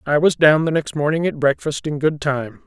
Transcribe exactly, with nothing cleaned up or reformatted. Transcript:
I was down the next morning at breakfast in good time.